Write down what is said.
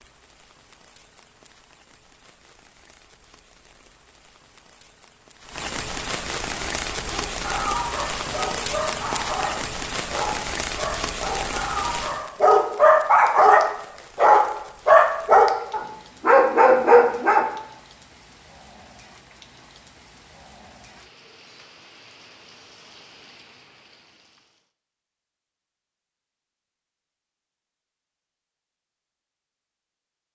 (no speech)